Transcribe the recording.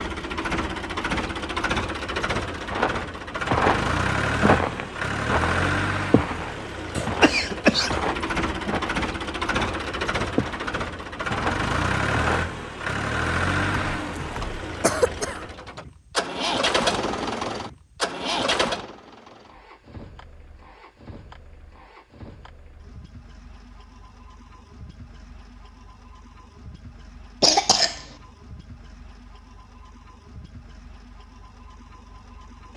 (no speech)